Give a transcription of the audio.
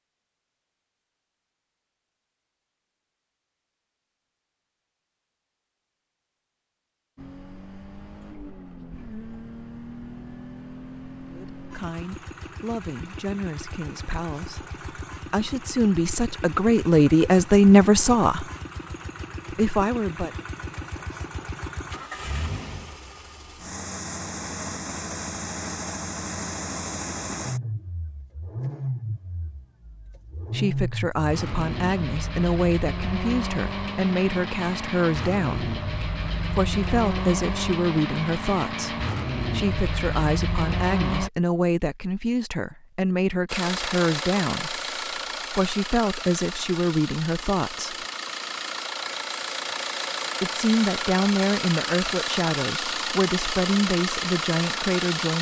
Kind, loving, generous king's palace. I should soon be such a great lady as they never saw. If I were but... She fixed her eyes upon Agnes in a way that confused her and made her cast hers down, for she felt as if she were reading her thoughts. She fixed her eyes upon Agnes in a way that confused her and made her cast hers down, for she felt as if she were reading her thoughts. It seemed that down there in the earthlit shadows, where the spreading base of the giant crater joined